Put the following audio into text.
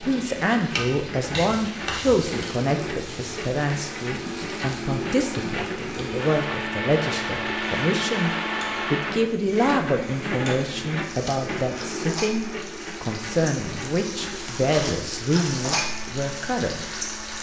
Prince Andrew, as one, closely connected with Speransky and participated in the work of the Legislative Commission, would give reliable information about that sitting, concerning which various rumors were current.